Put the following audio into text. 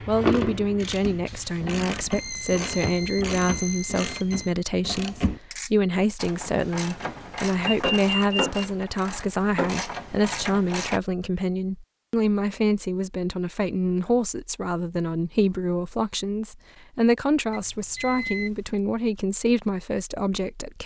Well, you'll be doing the journey next, Tony, I expect, said Sir Andrew, rousing himself from his meditations. You and Hastings, certainly, and I hope you may have as pleasant a task as I have, and as charming a travelling companion. Only my fancy was bent on a phaeton and horses rather than on Hebrew or fluxions, and the contrast was striking between what he conceived my first object at